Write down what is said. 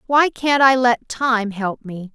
Why can't I let time help me?